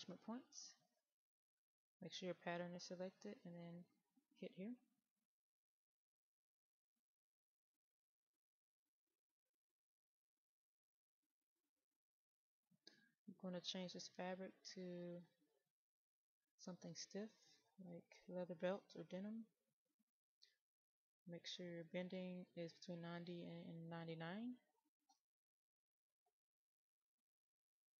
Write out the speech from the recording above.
points. Make sure your pattern is selected and then hit here. I'm going to change this fabric to something stiff like leather belt or denim. Make sure your bending is between 90 and 99.